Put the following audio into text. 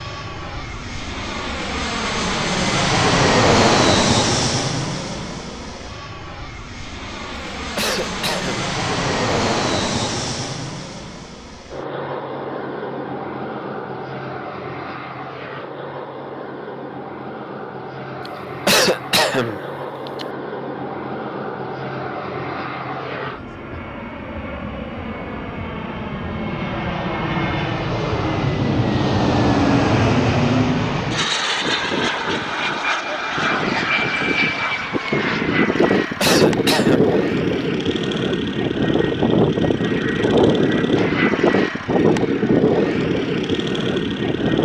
(no speech)